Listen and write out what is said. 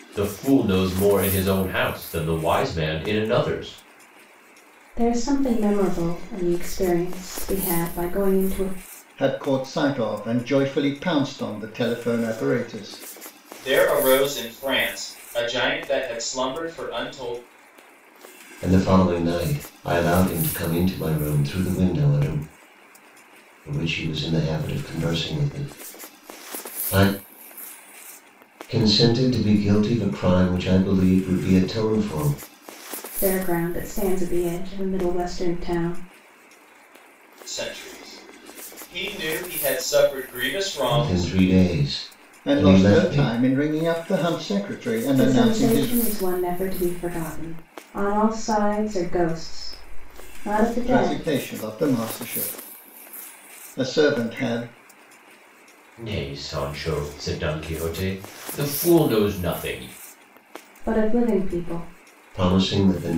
The fool knows more in his own house than the wise man in another's. There is something memorable in the experience we had by going into it. Had caught sight of and joyfully pounced on the telephone apparatus. There arose in France a giant that had slumbered for untold. And the following night I allowed him to come into my room through the window at him, for which he was in the habit of conversing with me. I consented to be guilty of a crime which I believed would be atoned for. Fairground that stands at the edge of a middle western town. Centuries. He knew he had suffered grievous wrongs. Within 3 days. And lost no time in ringing up the Hunt secretary and announcing his... The sensation is one never to be forgotten. On all sides are ghosts, not of the dead. Resignation of the mastership. A servant had... Nay, Sancho, said Don Quixote, the fool knows nothing. But of living people. Promising that the